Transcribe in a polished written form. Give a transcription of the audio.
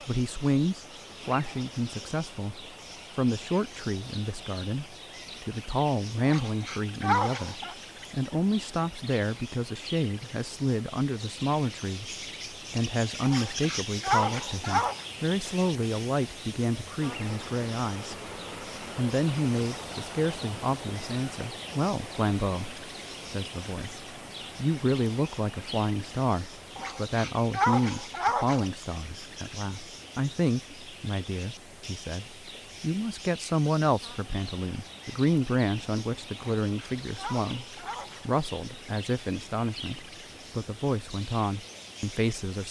but he swings, flashing and successful, from the short tree in this garden to the tall, rambling tree in the other, and only stops there because a shade has slid under the smaller trees and has unmistakably called up to him. Very slowly a light began to creep in his gray eyes, and then he made the scarcely obvious answer. "Well, Flambeau," says the voice, "you really look like a flying star, but that always means falling stars at last." "I think, my dear," he said, "you must get someone else for Pantaloon." The green branch on which the glittering figure swung rustled as if in astonishment, but the voice went on. "And faces are